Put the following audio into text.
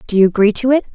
Do you agree to it?